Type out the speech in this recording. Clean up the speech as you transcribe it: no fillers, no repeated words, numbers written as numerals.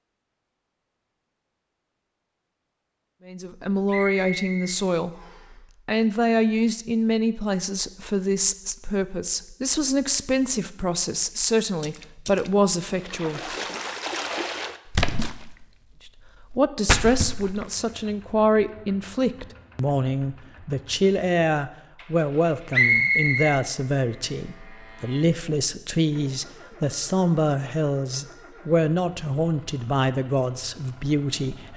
means of ameliorating the soil, and they are used in many places for this purpose. This was an expensive process, certainly, but it was effectual. What distress would not such an inquiry inflict? Morning, the chill air were welcome in their severity. The leafless trees, the sombre hills, were not haunted by the gods of beauty